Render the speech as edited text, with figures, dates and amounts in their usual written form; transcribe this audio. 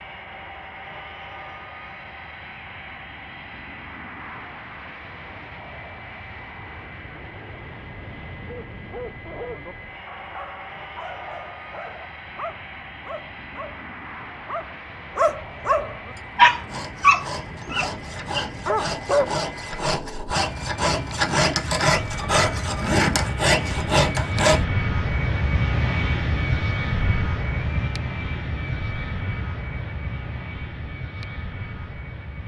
(no speech)